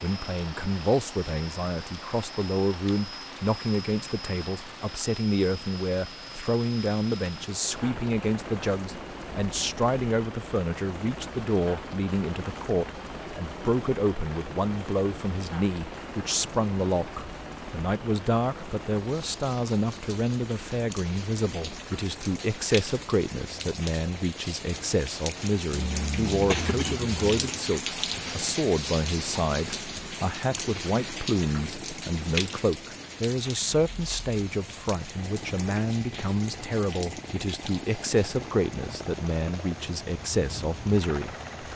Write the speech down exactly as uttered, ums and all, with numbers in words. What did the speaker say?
Gwynplaine, convulsed with anxiety, crossed the lower room, knocking against the tables, upsetting the earthenware, throwing down the benches, sweeping against the jugs, and striding over the furniture, reached the door leading into the court, and broke it open with one blow from his knee, which sprung the lock. The night was dark, but there were stars enough to render the fair green visible. It is through excess of greatness that man reaches excess of misery. He wore a coat of embroidered silk, a sword by his side, a hat with white plumes, and no cloak. There is a certain stage of fright in which a man becomes terrible. It is through excess of greatness that man reaches excess of misery.